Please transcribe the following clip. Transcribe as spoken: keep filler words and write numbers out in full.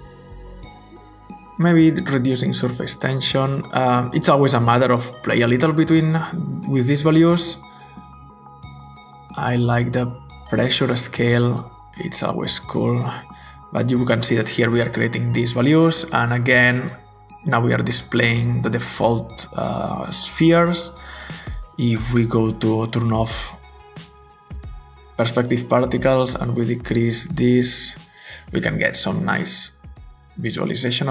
Maybe reducing surface tension. Uh, it's always a matter of play a little between with these values. I like the pressure scale, it's always cool. But you can see that here we are creating these values, and again, now we are displaying the default uh, spheres. If we go to turn off perspective particles and we decrease this, we can get some nice visualization